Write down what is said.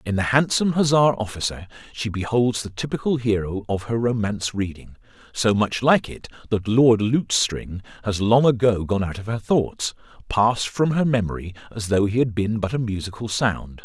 In the handsome hussar officer she beholds the typical hero of her romance reading, so much like it that Lord Lutestring has long ago gone out of her thoughts, passed from her memory as though he had been but a musical sound.